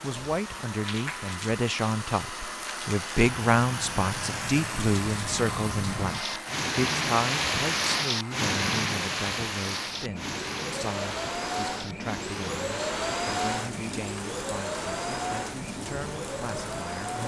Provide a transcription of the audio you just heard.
was white underneath and reddish on top, with big round spots of deep blue and circles in black. Its hide, quite smooth and ending with a double-nosed fin, soft, with contracted ears, and when he regained its 5 senses, that eternal classifier